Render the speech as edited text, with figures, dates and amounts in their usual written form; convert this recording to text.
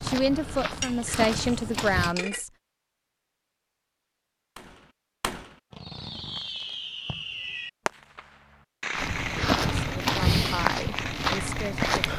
She went afoot from the station to the grounds. High and skirted the